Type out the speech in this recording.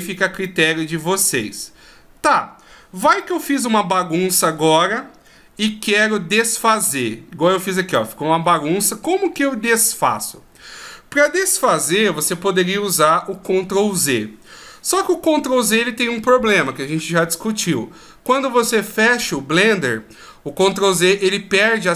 fica a critério de vocês. Tá, vai que eu fiz uma bagunça agora e quero desfazer. Igual eu fiz aqui, ó, ficou uma bagunça. Como que eu desfaço? Para desfazer, você poderia usar o Ctrl Z. Só que o Ctrl Z ele tem um problema que a gente já discutiu. Quando você fecha o Blender, o Ctrl Z ele perde a